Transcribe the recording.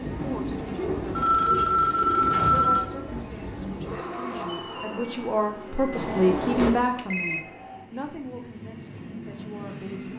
or to the people in a position. There are circumstances which excuse you and which you are purposefully keeping back from me. Nothing will convince me that you are a base